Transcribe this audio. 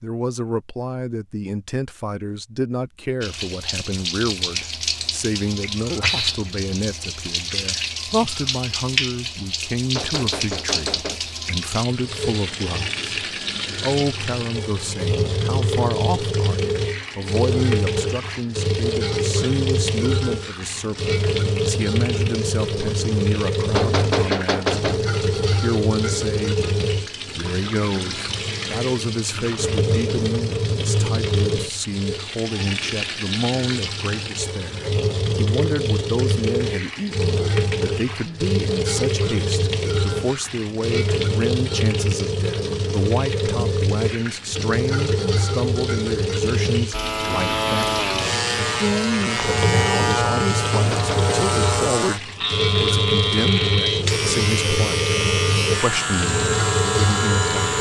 There was a reply that the intent fighters did not care for what happened rearward, saving that no hostile bayonets appeared there. Exhausted by hunger, we came to a fig tree and found it full of flowers. Oh, Karam Gosain, how far off are you? Avoiding the obstructions aided the sinuous movement of the serpent as he imagined himself passing near a crowd of comrades. To hear one say, "Here he goes." Shadows of his face were deepening, his tight lips seemed holding in check the moan of great despair. He wondered what those men had eaten that they could be in such haste to force their way to grim chances of death. The white-topped wagons strained and stumbled in their exertions like factories. Then, while his army's flags were tilted forward, was a condemned wretch facing his plight, questioning him, giving him a